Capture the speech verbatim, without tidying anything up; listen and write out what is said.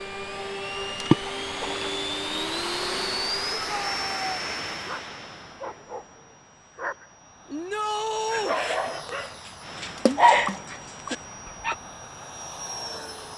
No!